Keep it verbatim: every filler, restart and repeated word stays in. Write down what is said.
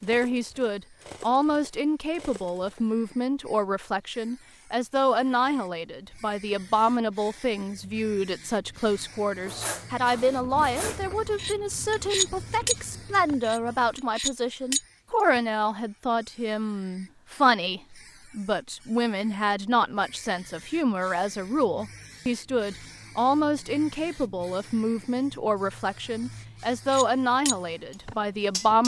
There he stood, almost incapable of movement or reflection, as though annihilated by the abominable things viewed at such close quarters. Had I been a lion, there would have been a certain pathetic splendor about my position. Coronel had thought him funny, but women had not much sense of humor as a rule. He stood, almost incapable of movement or reflection, as though annihilated by the abominable